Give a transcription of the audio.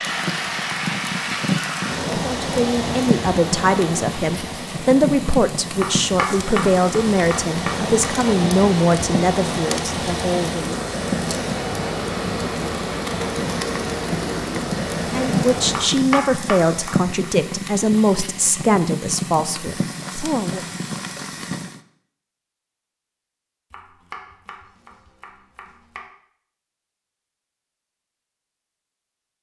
Without bringing any other tidings of him than the report which shortly prevailed in Meryton of his coming no more to Netherfield the whole week, and which she never failed to contradict as a most scandalous falsehood.